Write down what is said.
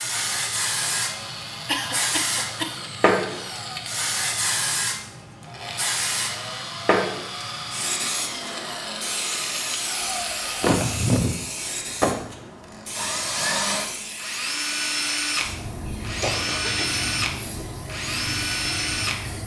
(no speech)